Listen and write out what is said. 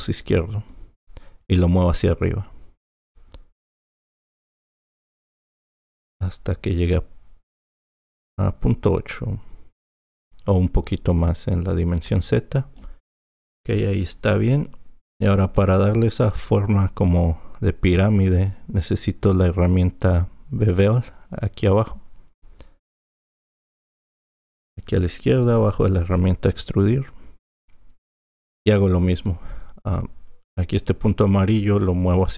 izquierdo y lo muevo hacia arriba hasta que llegue a punto 8 o un poquito más en la dimensión Z. Ok, ahí está bien. Y ahora para darle esa forma como de pirámide necesito la herramienta Bevel aquí abajo. Aquí a la izquierda, abajo de la herramienta Extrudir. Y hago lo mismo. Aquí este punto amarillo lo muevo hacia